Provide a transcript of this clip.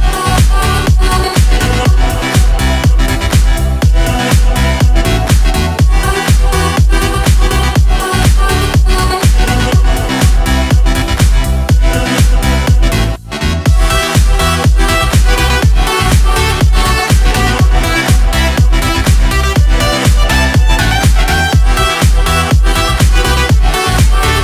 (no speech)